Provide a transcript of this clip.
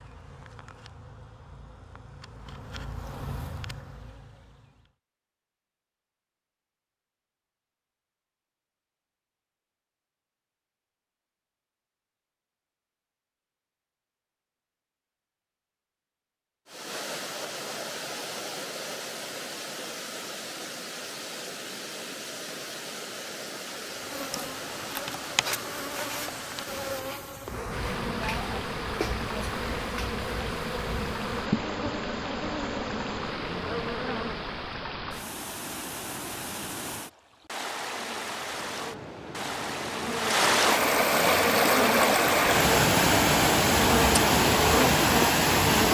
(no speech)